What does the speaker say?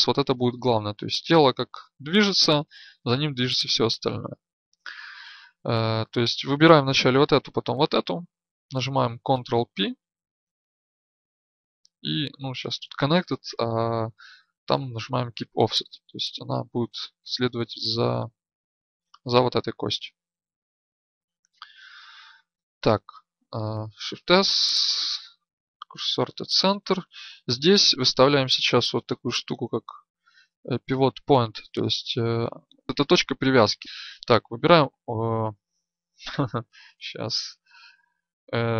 вот это будет главное. То есть тело как движется, за ним движется все остальное. То есть выбираем вначале вот эту, потом вот эту. Нажимаем Ctrl-P. И, сейчас тут Connected, а там нажимаем Keep Offset. То есть она будет следовать за вот этой костью. Так, Shift-S, Cursor Center. Здесь выставляем сейчас вот такую штуку, как Pivot Point. То есть это точка привязки. Так, выбираем... Сейчас...